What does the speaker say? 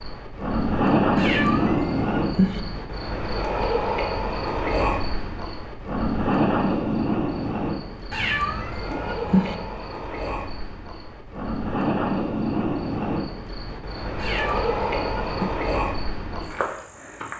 (no speech)